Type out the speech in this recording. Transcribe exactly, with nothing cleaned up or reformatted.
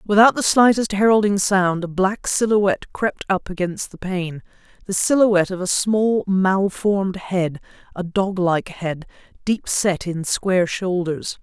Without the slightest heralding sound, a black silhouette crept up against the pane, the silhouette of a small, malformed head, a dog-like head, deep set in square shoulders.